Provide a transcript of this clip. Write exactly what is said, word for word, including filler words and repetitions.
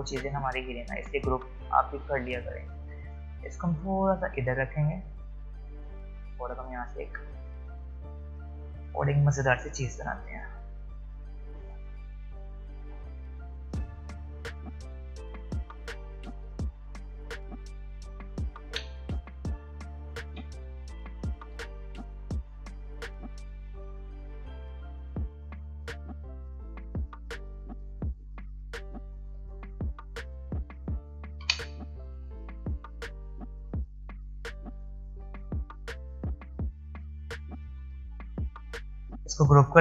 चीज़ें हमारी गिरे ना, इसलिए ग्रुप आप भी कर लिया करें। इसको हम थोड़ा सा इधर रखेंगे और हम यहाँ से एक और एक मज़ेदार सी चीज़ बनाते हैं। इसको ग्रुप कर